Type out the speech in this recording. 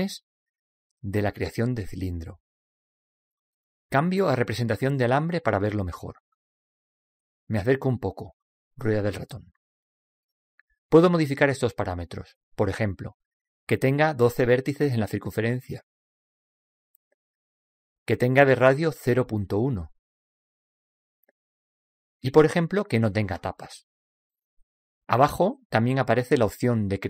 de la creación de cilindro. Cambio a representación del hambre para verlo mejor. Me acerco un poco. Rueda del ratón. Puedo modificar estos parámetros. Por ejemplo, que tenga 12 vértices en la circunferencia. Que tenga de radio 0.1. Y por ejemplo, que no tenga tapas. Abajo también aparece la opción de crear